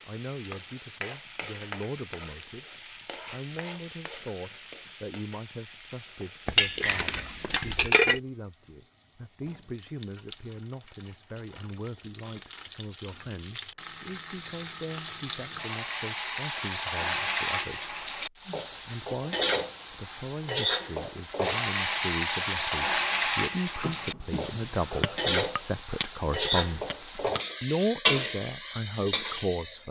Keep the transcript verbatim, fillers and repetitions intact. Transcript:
I know you're beautiful, you have laudable motives. I never would have thought that you might have trusted to a father who so dearly loved you. That these presumers appear not in this very unworthy light to some of your friends is because their defects are not so striking to them as to others. And why? The following history is given in a series of letters, written principally in a double, yet separate correspondence. Nor is there, I hope, cause for